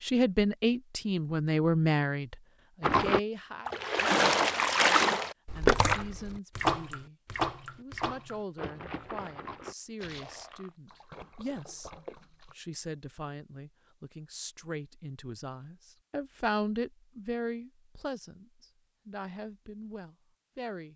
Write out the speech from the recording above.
She had been 18 when they were married, a gay, high and a season's beauty. He was much older and a quiet, serious student. "Yes," she said defiantly, looking straight into his eyes. "I have found it very pleasant, and I have been well, very